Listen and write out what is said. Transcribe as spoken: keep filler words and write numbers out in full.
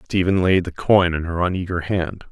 Stephen laid the coin in her uneager hand.